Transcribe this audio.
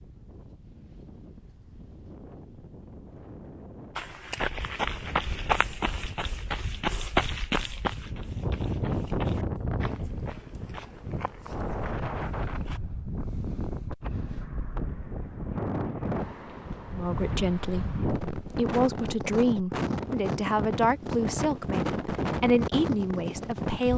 Margaret gently. It was but a dream. Lived to have a dark blue silk mantle and an evening waist of pale